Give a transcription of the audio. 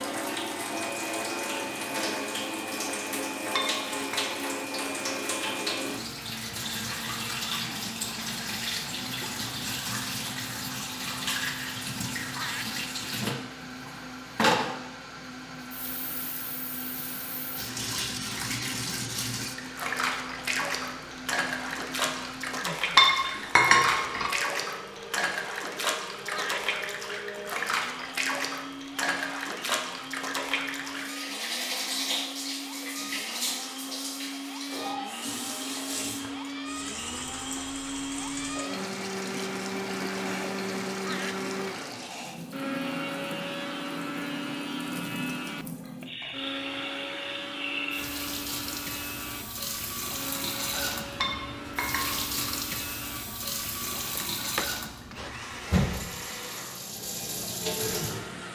(no speech)